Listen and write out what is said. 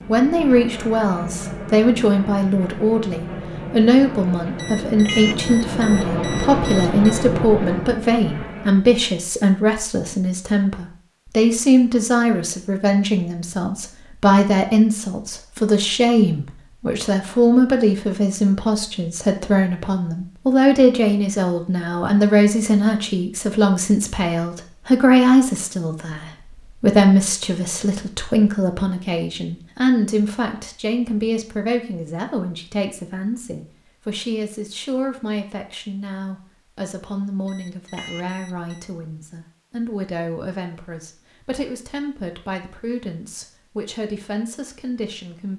When they reached Wells, they were joined by Lord Audley, a nobleman of an ancient family, popular in his deportment but vain, ambitious and restless in his temper. They seemed desirous of revenging themselves by their insults for the shame which their former belief of his impostures had thrown upon them. Although dear Jane is old now, and the roses in her cheeks have long since paled, her grey eyes are still there, with their mischievous little twinkle upon occasion, and, in fact, Jane can be as provoking as ever when she takes a fancy, for she is as sure of my affection now as upon the morning of that rare ride to Windsor, and widow of emperors, but it was tempered by the prudence which her defenceless condition